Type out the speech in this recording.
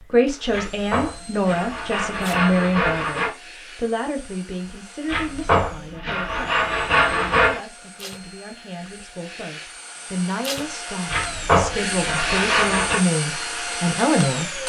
Grace chose Anne, Nora, Jessica, and Marion Barber, the latter three being considerably mystified at her request, thus agreeing to be on hand when school closed. The Nihilist Dawn was scheduled on Thursday afternoon, and Eleanor,